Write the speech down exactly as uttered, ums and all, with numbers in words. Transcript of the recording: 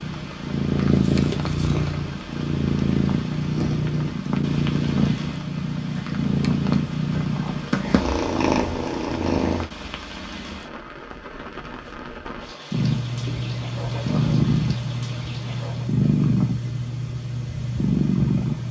(no speech)